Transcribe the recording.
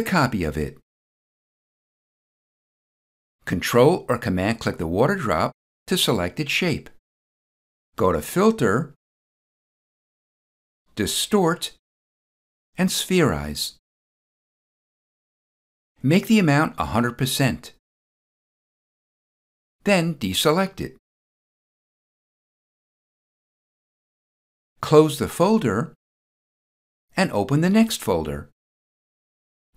a copy of it. Control or Command-click the water drop to select its shape. Go to Filter, Distort, and Spherize. Make the amount 100%. Then deselect it. Close the folder and open the next folder.